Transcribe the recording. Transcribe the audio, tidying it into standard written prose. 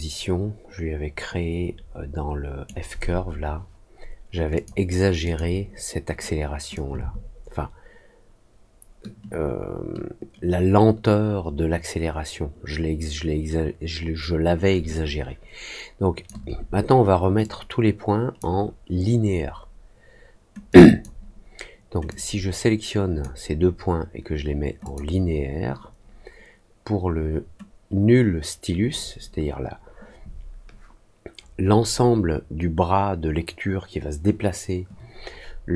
Je lui avais créé dans le F-curve là, j'avais exagéré cette accélération là, enfin la lenteur de l'accélération, je l'avais exagéré. Donc maintenant on va remettre tous les points en linéaire. Donc si je sélectionne ces deux points et que je les mets en linéaire, pour le nul stylus, c'est-à-dire là l'ensemble du bras de lecture qui va se déplacer